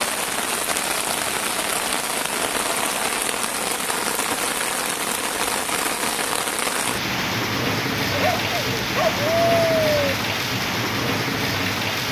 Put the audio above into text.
(no speech)